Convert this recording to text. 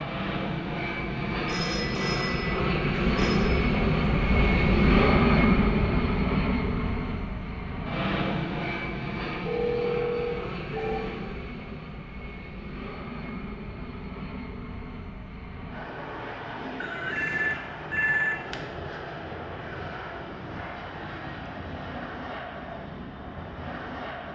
(no speech)